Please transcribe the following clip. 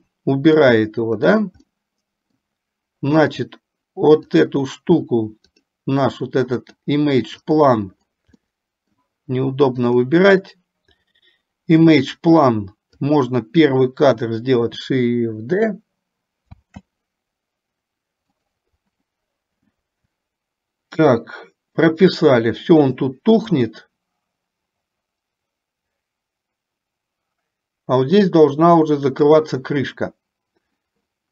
убирает его, да? Значит, вот эту штуку, наш вот этот image план, неудобно выбирать. Image план можно первый кадр сделать Shift-D. Так, прописали. Все, он тут тухнет. А вот здесь должна уже закрываться крышка.